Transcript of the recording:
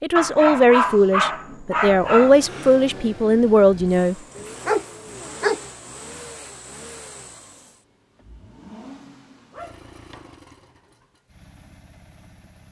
It was all very foolish, but there are always foolish people in the world, you know.